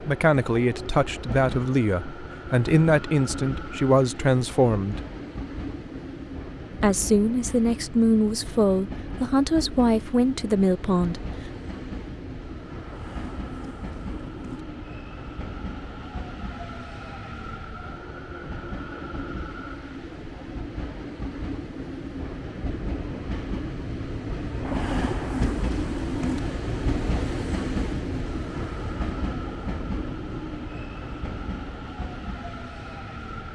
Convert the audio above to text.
Mechanically it touched that of Leah, and in that instant she was transformed. As soon as the next moon was full, the hunter's wife went to the mill pond.